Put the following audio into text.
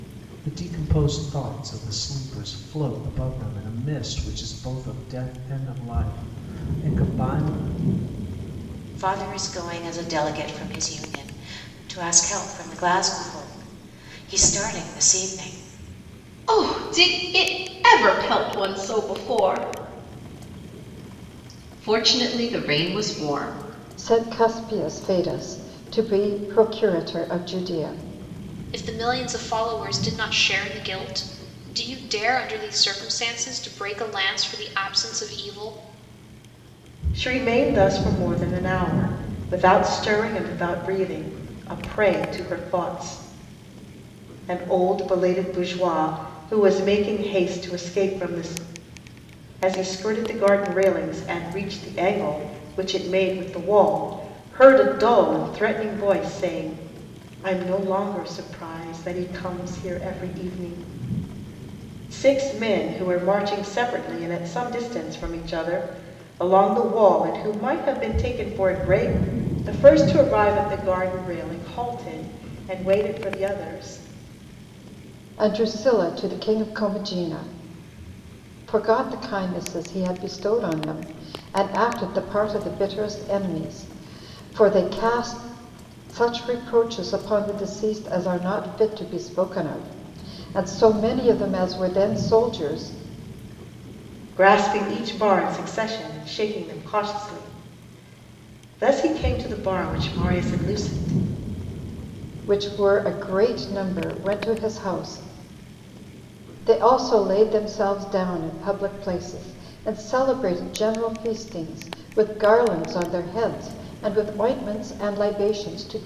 The decomposed thoughts of the sleepers float above them in a mist which is both of death and of life, and combine them. Father is going as a delegate from his union to ask help from the Glasgow folk. He's starting this evening. Oh, did it ever pelt one so before? Fortunately, the rain was warm, said Cuspius Fadus, to be procurator of Judea. If the millions of followers did not share in the guilt, do you dare under these circumstances to break a lance for the absence of evil? She remained thus for more than an hour, without stirring and without breathing, a prey to her thoughts. An old, belated bourgeois who was making haste to escape from this, as he skirted the garden railings and reached the angle which it made with the wall, heard a dull and threatening voice saying, "I'm no longer surprised that he comes here every evening." 6 men who were marching separately and at some distance from each other along the wall and who might have been taken for a grape, the first to arrive at the garden railing halted and waited for the others. And Drusilla to the king of Commagena forgot the kindnesses he had bestowed on them, and acted the part of the bitterest enemies, for they cast such reproaches upon the deceased as are not fit to be spoken of, and so many of them as were then soldiers, grasping each bar in succession and shaking them cautiously. Thus he came to the bar which Marius had loosened, which were a great number, went to his house. They also laid themselves down in public places, and celebrated general feastings, with garlands on their heads, and with ointments and libations to